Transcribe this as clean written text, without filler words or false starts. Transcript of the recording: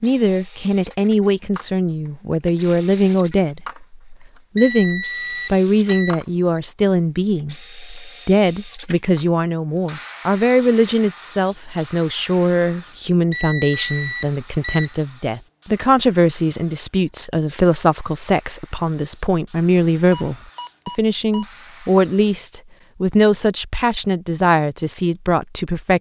Neither can it any way concern you whether you are living or dead. Living, by reason that you are still in being. Dead, because you are no more. Our very religion itself has no surer human foundation than the contempt of death. The controversies and disputes of the philosophical sects upon this point are merely verbal, finishing, or at least with no such passionate desire to see it brought to perfection